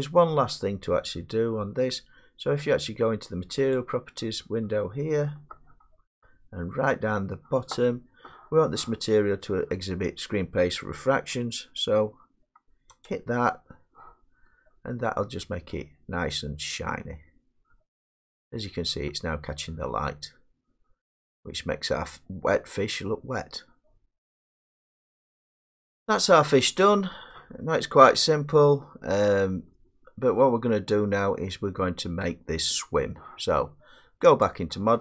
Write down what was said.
There's one last thing to actually do on this. So if you actually go into the material properties window here and right down the bottom, we want this material to exhibit screen place refractions. So hit that and that'll just make it nice and shiny. As you can see, it's now catching the light, which makes our wet fish look wet. That's our fish done. Now it's quite simple. But what we're going to do now is we're going to make this swim. So go back into model.